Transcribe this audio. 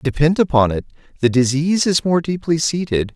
Depend upon it, the disease is more deeply seated